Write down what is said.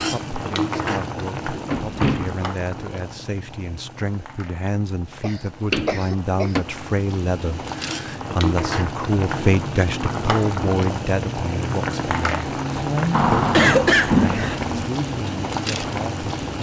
here and there to add safety and strength to the hands and feet that would climb down that frail ladder, unless some cruel fate dashed the poor boy dead upon the rocks below.